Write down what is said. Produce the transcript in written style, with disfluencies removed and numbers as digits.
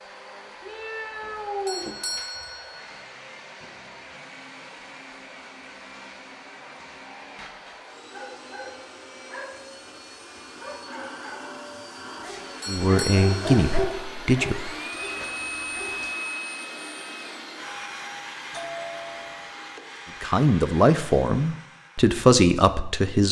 You were a guinea pig, did you? Kind of life form. Did Fuzzy up to his